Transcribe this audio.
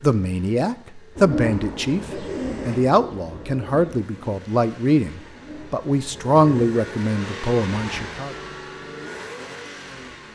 The maniac, the bandit chief, and the outlaw can hardly be called light reading, but we strongly recommend the poem on Chicago.